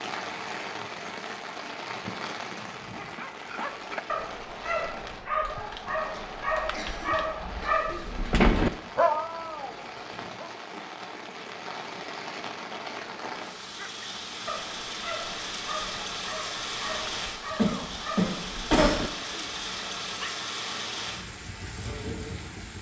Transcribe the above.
(no speech)